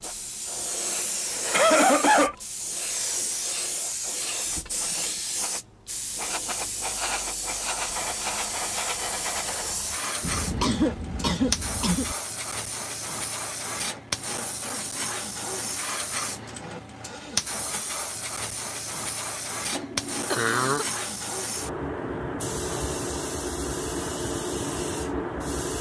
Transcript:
(no speech)